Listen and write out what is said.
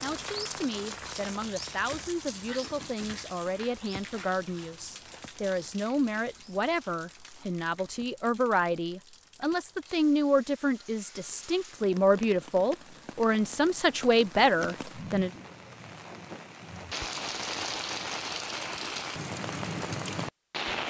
Now it seems to me that among the thousands of beautiful things already at hand for garden use, there is no merit whatever in novelty or variety, unless the thing new or different is distinctly more beautiful, or in some such way better than it.